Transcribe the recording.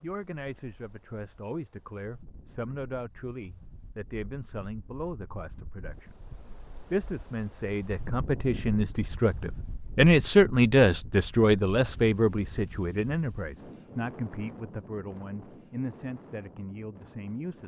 The organizers of a trust always declare, some no doubt truly, that they have been selling below the cost of production. Businessmen say that competition is destructive, and it certainly does destroy the less favorably situated enterprises, not compete with the fertile one in the sense that it can yield the same uses.